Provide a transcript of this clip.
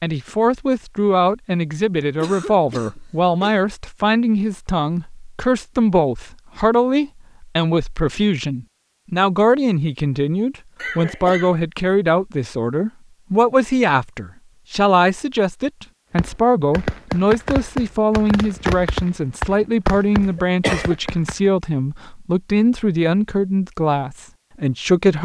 and he forthwith drew out and exhibited a revolver, while Mirst, finding his tongue, cursed them both, heartily and with profusion. "Now, guardian," he continued, when Spargo had carried out this order, "what was he after? Shall I suggest it?" And Spargo, noiselessly following his directions and slightly parting the branches which concealed him, looked in through the uncurtained glass, and shook it